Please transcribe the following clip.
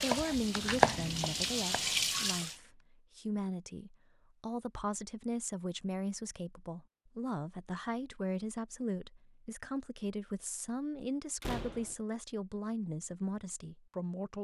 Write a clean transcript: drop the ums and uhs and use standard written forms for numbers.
There were mingled with them, nevertheless, life, humanity, all the positiveness of which Marius was capable. Love, at the height where it is absolute, is complicated with some indescribably celestial blindness of modesty. From mortal